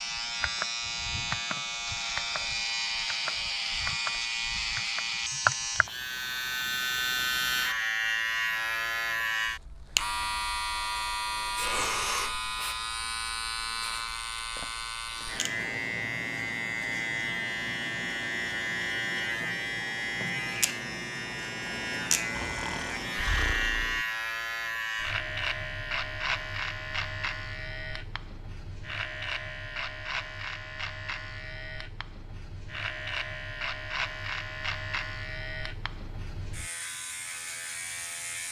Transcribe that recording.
(no speech)